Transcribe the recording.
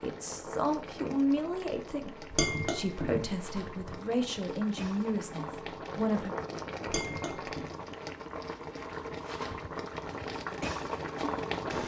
It's so humiliating, she protested with racial ingenuousness. One of her